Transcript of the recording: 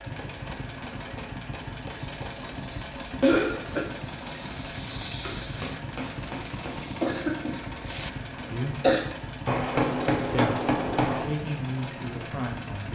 Yeah. Taking you to the front.